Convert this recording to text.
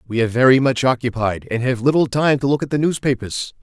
We are very much occupied and have little time to look at the newspapers.